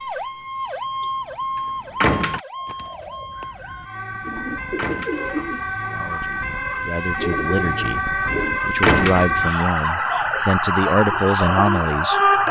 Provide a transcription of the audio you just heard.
Rather to the liturgy, which was derived from Rome, than to the articles and homilies.